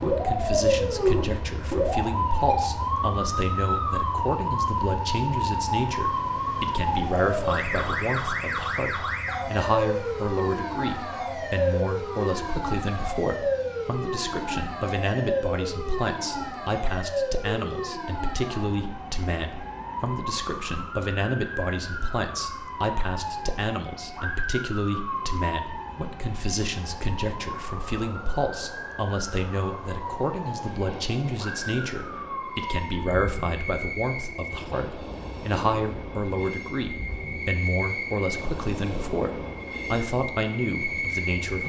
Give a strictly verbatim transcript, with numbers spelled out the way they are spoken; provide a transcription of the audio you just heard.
what can physicians conjecture from feeling the pulse unless they know that according as the blood changes its nature, it can be rarefied by the warmth of the heart in a higher or lower degree, and more or less quickly than before? From the description of inanimate bodies and plants, I passed to animals, and particularly to man. From the description of inanimate bodies and plants, I passed to animals, and particularly to man. What can physicians conjecture from feeling the pulse, unless they know that according as the blood changes its nature, it can be rarefied by the warmth of the heart in a higher or lower degree, and more or less quickly than before? I thought I knew of the nature of